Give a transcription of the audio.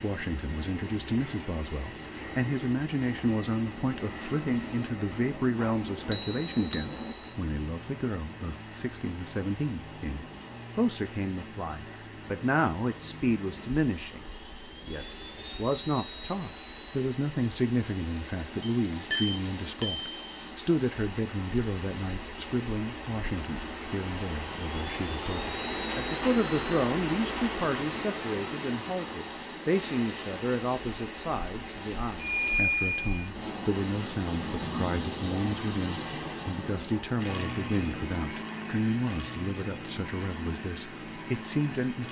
Washington was introduced to Mrs. Boswell, and his imagination was on the point of flitting into the vapory realms of speculation again, when a lovely girl of 16 or 17 came. Closer came the fly, but now its speed was diminishing. Yet this was not Tom. There was nothing significant in the fact that Louise, dreamy and distraught, stood at her bedroom bureau that night, scribbling Washington here and there over a sheet of paper. At the foot of the throne these two parties separated and halted, facing each other at opposite sides of the aisle. After a time there were no sounds but the cries of mourners within and the gusty turmoil of the wind without. Dreaming was delivered up to such a revel as this. It seemed an